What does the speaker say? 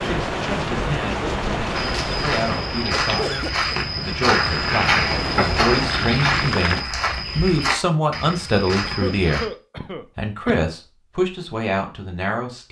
The jolt of travel, a very strange conveyance, moved somewhat unsteadily through the air, and Chris pushed his way out to the narrow